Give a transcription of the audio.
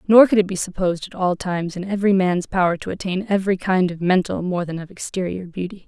Nor could it be supposed at all times in every man's power to attain every kind of mental more than of exterior beauty.